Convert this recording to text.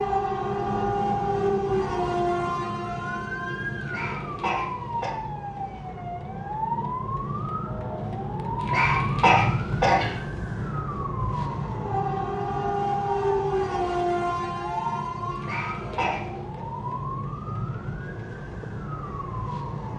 (no speech)